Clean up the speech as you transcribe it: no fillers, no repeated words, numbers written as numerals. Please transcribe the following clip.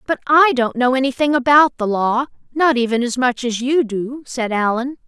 "But I don't know anything about the law, not even as much as you do," said Alan.